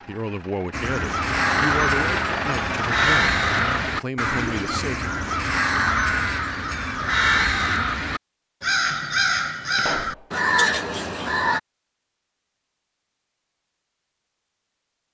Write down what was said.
The Earl of Warwick added, "You are the right knight to the throne. Claim of Henry VI.